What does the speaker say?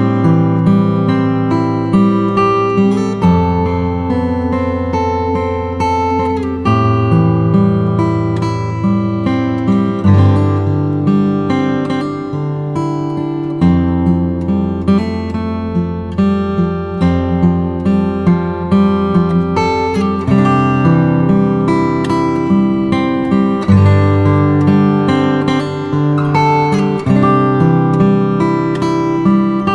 (no speech)